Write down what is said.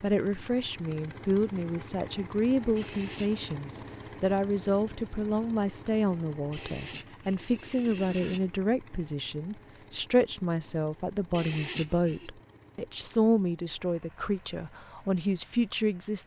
but it refreshed me and filled me with such agreeable sensations that I resolved to prolong my stay on the water, and fixing the rudder in a direct position, stretched myself at the bottom of the boat. It saw me destroy the creature on whose future existence